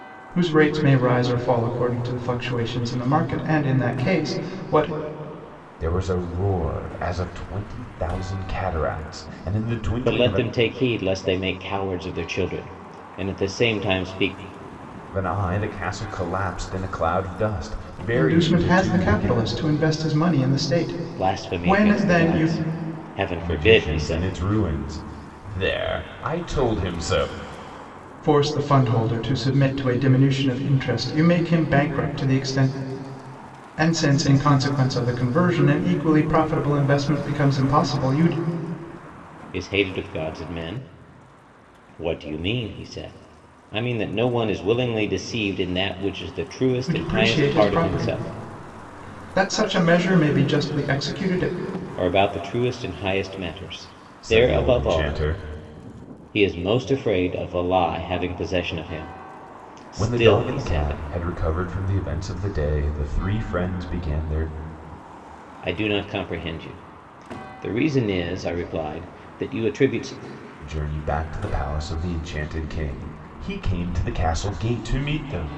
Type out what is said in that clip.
whose rates may rise or fall according to the fluctuations in the market, and in that case, what... There was a roar as of 20,000 cataracts, and in the twinkling... But let them take heed lest they make cowards of their children, and at the same time speak... Of an eye, the castle collapsed in a cloud of dust. Inducement has the capitalist to invest his money in the state. Blasphemy. When then you... Heaven forbid, he said. In its ruins. There, I told him so. Force the fundholder to submit to a diminution of interest. You make him bankrupt to the extent... And since, in consequence of the conversion, an equally profitable investment becomes impossible, you... Is hated of gods and men? What do you mean, he said. I mean that no one is willingly deceived in that which is the truest and highest part of himself. That such a measure may be justly executed, or about the truest and highest matters. There, above all, he is most afraid of a lie having possession of him. When the dog and the cat had recovered from the events of the day, the three friends began their... I do not comprehend you. The reason is, I replied, that you attribute... Journey back to the palace of the enchanted king. He came to the castle gate to meet them.